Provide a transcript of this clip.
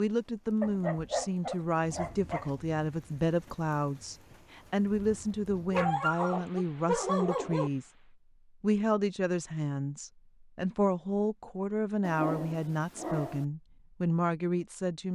We looked at the moon, which seemed to rise with difficulty out of its bed of clouds, and we listened to the wind violently rustling the trees. We held each other's hands, and for a whole quarter of an hour we had not spoken, when Marguerite said to